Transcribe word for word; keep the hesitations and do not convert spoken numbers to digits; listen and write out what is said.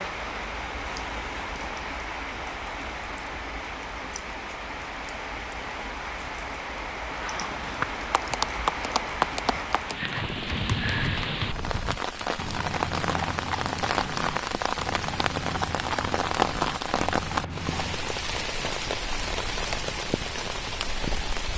(no speech)